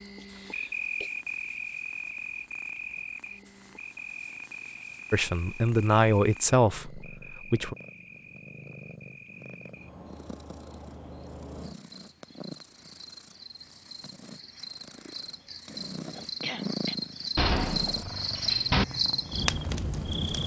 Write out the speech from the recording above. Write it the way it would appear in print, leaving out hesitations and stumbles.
version and the Nile itself, which